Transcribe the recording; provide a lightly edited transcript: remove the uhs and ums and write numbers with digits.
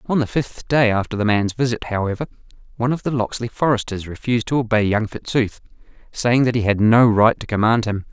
On the 5th day after the man's visit, however, one of the Loxley foresters refused to obey young Fitzooth, saying that he had no right to command him.